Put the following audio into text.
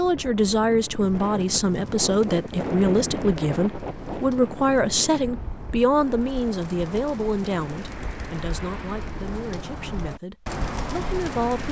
villager desires to embody some episode that, if realistically given, would require a setting beyond the means of the available endowment, and does not like the mere Egyptian method, let him evolve